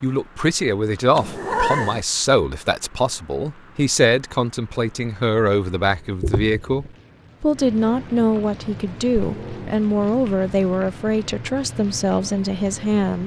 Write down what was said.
You look prettier with it off, upon my soul, if that's possible, he said, contemplating her over the back of the vehicle. People did not know what he could do, and moreover they were afraid to trust themselves into his hands.